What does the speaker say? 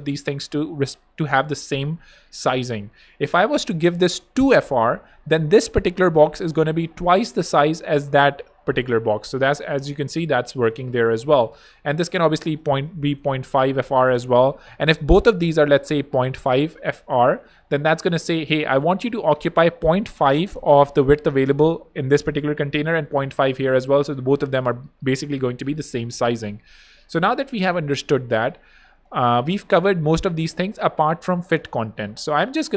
these things to have the same sizing. If I was to give this 2FR, then this particular box is going to be twice the size as that particular box. So that's, as you can see, that's working there as well. And this can obviously be 0.5 FR as well. And if both of these are, let's say, 0.5 FR, then that's going to say, hey, I want you to occupy 0.5 of the width available in this particular container and 0.5 here as well. So both of them are basically going to be the same sizing. So now that we have understood that, we've covered most of these things apart from fit content. So I'm just going